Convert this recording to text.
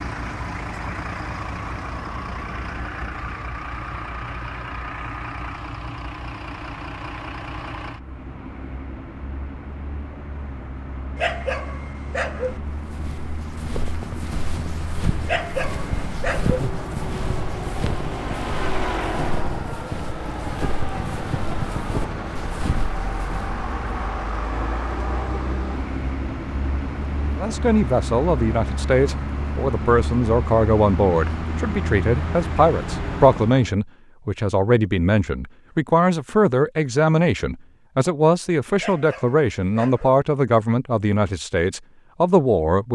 Ask any vessel of the United States, or the persons or cargo on board, should be treated as pirates. Proclamation, which has already been mentioned, requires a further examination, as it was the official declaration on the part of the government of the United States of the war